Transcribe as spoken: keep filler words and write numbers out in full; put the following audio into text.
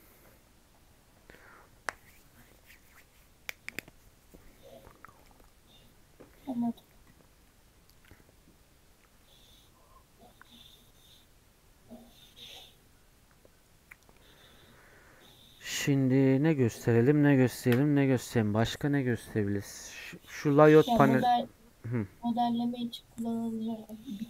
Şimdi ne gösterelim, ne gösterelim, ne gösterelim. Başka ne gösterebiliriz? Şu, şu layout ya panel. Model, modelleme için kullanılacak bir